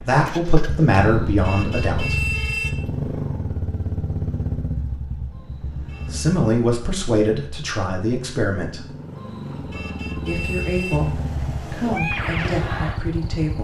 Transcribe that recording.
That will put the matter beyond a doubt. Simile was persuaded to try the experiment. If you're able, come and deck my pretty table.